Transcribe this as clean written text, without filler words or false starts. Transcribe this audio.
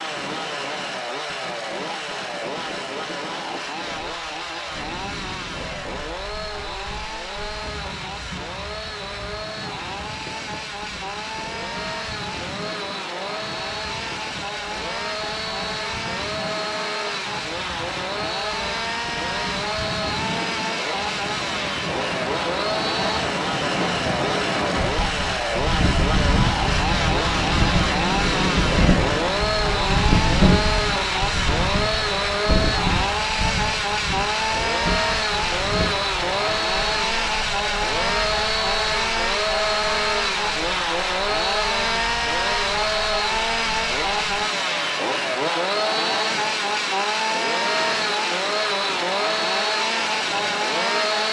(no speech)